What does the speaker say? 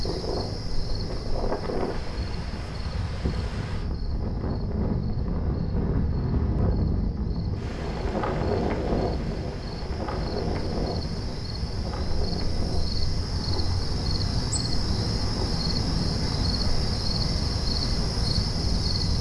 (no speech)